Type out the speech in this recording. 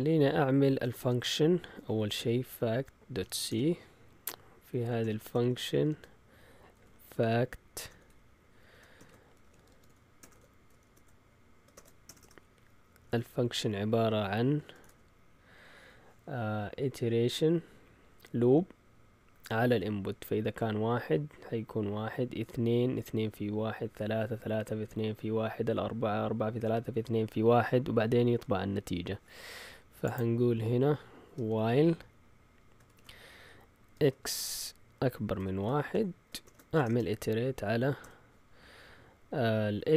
خلينا اعمل الفانكشن اول شيء fact.c. في هذه الفانكشن fact الفانكشن عبارة عن iteration loop على الانبوت، فاذا كان 1 حيكون 1، 2 في 1، 3 في 2 في 1، 4 في 3 في 2 في 1، وبعدين يطبع النتيجة. فحنقول هنا while x أكبر من 1 أعمل iterate على ال